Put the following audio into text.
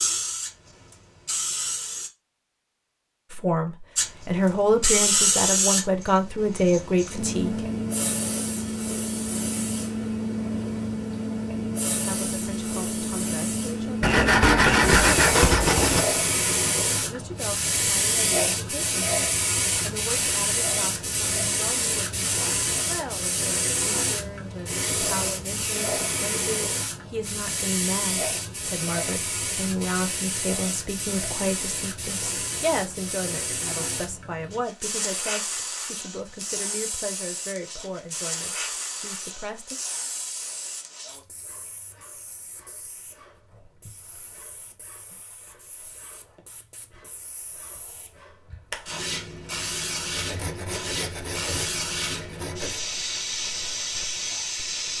form, and her whole appearance was that of one who had gone through a day of great fatigue. He is not going mad, said Margaret, turning round from the table and speaking with quiet distinctness. Yes, enjoyment. I don't specify of what, because I trust we should both consider mere pleasure as very poor enjoyment. Do you suppress it?